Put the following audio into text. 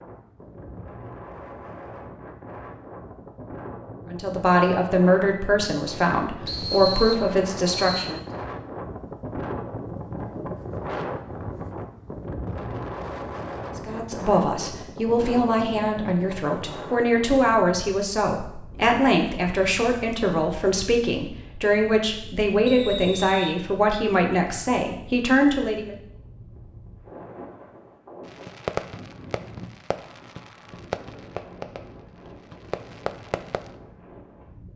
Until the body of the murdered person was found, or proof of its destruction. As God's above us, you will feel my hand on your throat. For near 2 hours he was so. At length, after a short interval from speaking, during which they waited with anxiety for what he might next say, he turned to Lady Matilda.